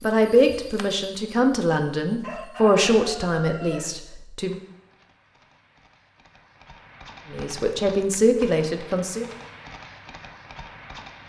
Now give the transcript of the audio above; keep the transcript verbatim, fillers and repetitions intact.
but I begged permission to come to London, for a short time at least, to which had been circulated concerning